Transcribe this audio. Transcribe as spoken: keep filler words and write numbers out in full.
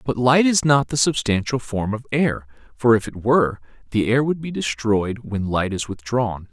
But light is not the substantial form of air, for if it were, the air would be destroyed when light is withdrawn.